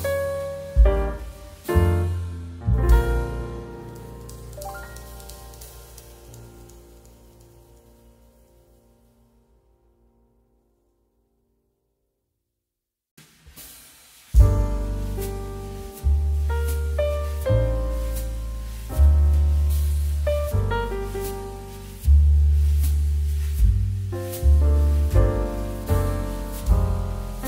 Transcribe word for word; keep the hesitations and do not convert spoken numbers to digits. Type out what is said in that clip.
(no speech)